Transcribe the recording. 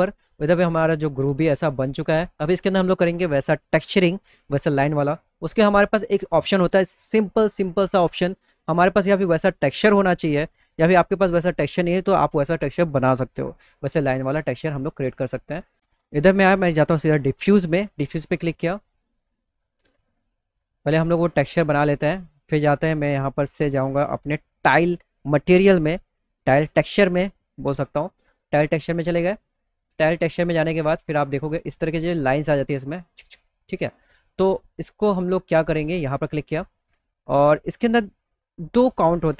पर इधर पे हमारा जो ग्रुप भी ऐसा बन चुका है। अब इसके अंदर हम लोग करेंगे वैसा टेक्सचरिंग, वैसा लाइन वाला। उसके हमारे पास एक ऑप्शन होता है, सिंपल सा ऑप्शन। हमारे पास यहाँ पे वैसा टेक्सचर होना चाहिए, या फिर आपके पास वैसा टेक्सचर नहीं है तो आप वैसा टेक्सचर बना सकते हो। वैसे लाइन वाला टेक्सचर हम लोग क्रिएट कर सकते हैं। इधर में आया, मैं जाता हूँ सीधा डिफ्यूज़ में, डिफ्यूज़ पे क्लिक किया। पहले हम लोग वो टेक्सचर बना लेते हैं, फिर जाते हैं, मैं यहाँ पर से जाऊँगा अपने टाइल मटेरियल में, टाइल टेक्सचर में बोल सकता हूँ। टाइल टेक्सचर में चले गए। टाइल टेक्सचर में जाने के बाद फिर आप देखोगे इस तरह के जो लाइन्स आ जाती है इसमें, ठीक है। तो इसको हम लोग क्या करेंगे, यहाँ पर क्लिक किया और इसके अंदर 2 काउंट